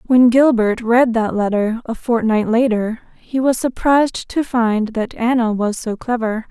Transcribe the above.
When Gilbert read that letter a fortnight later, he was surprised to find that Anna was so clever.